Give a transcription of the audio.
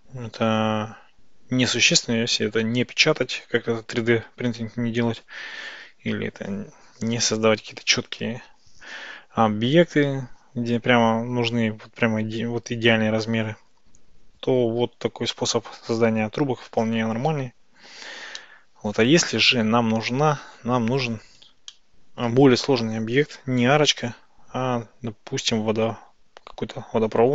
Это несущественно, если это не печатать, как это 3D принтинг не делать, или это не создавать какие-то четкие объекты, где прямо нужны прямо вот идеальные размеры, то вот такой способ создания трубок вполне нормальный. Вот, а если же нам нужен более сложный объект, не арочка, а, допустим, какой-то водопровод.